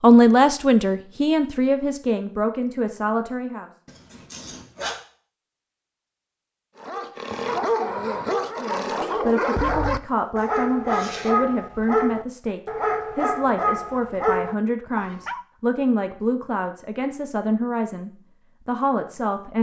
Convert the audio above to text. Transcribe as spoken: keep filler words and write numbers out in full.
Only last winter, he and three of his gang broke into a solitary house. But if the people had caught Black Donald then, they would have burned him at the stake. His life is forfeit by a hundred crimes, looking like blue clouds against the southern horizon. The hall itself, and